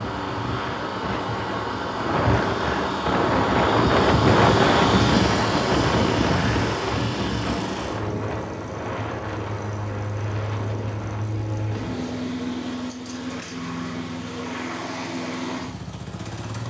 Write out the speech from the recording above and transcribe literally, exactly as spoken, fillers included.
(no speech)